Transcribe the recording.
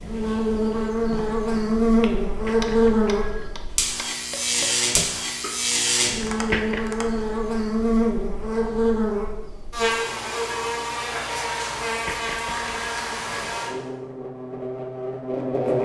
(no speech)